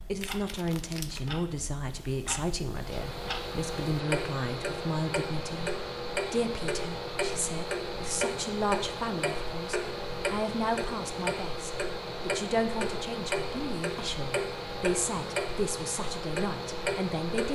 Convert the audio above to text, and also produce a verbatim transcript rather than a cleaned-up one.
It is not our intention or desire to be exciting, my dear, Miss Belinda replied with mild dignity. Dear Peter, she said, with such a large family, of course, I have now passed my best. But you don't want to change me, do you? Sure. They said this was Saturday night, and then they did.